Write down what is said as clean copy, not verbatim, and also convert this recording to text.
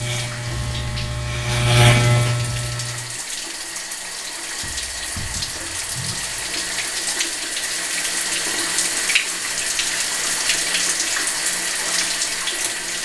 (no speech)